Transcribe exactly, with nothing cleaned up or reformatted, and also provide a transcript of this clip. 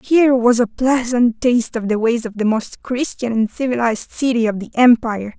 Here was a pleasant taste of the ways of the most Christian and civilized city of the empire.